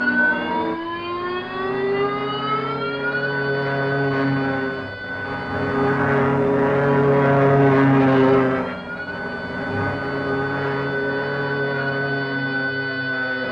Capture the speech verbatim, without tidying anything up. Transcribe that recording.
(no speech)